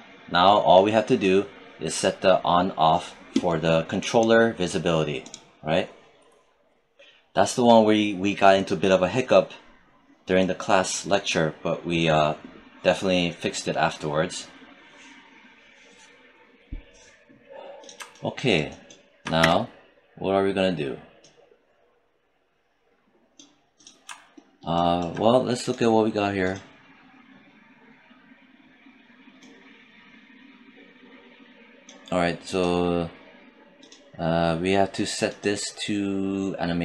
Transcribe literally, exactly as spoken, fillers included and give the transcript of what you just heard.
Now all we have to do is set the on off for the controller visibility, right? That's the one we, we got into a bit of a hiccup during the class lecture, but we uh, definitely fixed it afterwards. Okay, now what are we gonna do? Uh, well, let's look at what we got here. Alright, so uh, we have to set this to animation.